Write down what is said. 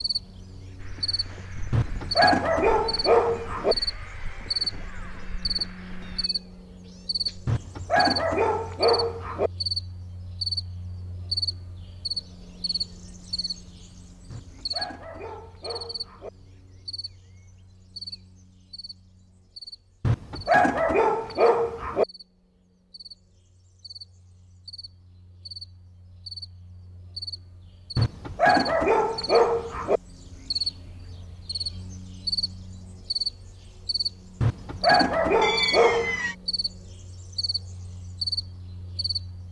(no speech)